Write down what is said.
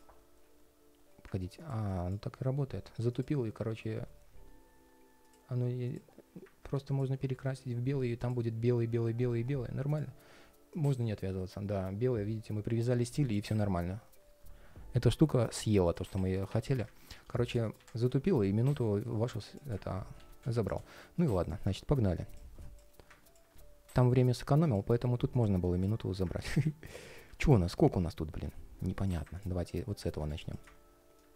Погодите. Ну так и работает. Затупил, и, короче, оно просто можно перекрасить в белый, и там будет белый, белый, белый, белый. Нормально. Можно не отвязываться. Да, белое, видите, мы привязали стиль, и все нормально. Эта штука съела то, что мы хотели. Короче, затупила, и минуту вашу это забрал. Ну и ладно, значит, погнали. Там время сэкономил, поэтому тут можно было минуту забрать. Чего у нас? Сколько у нас тут, блин? Непонятно. Давайте вот с этого начнем.